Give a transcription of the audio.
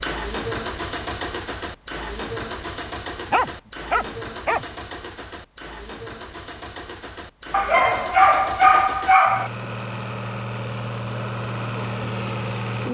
(no speech)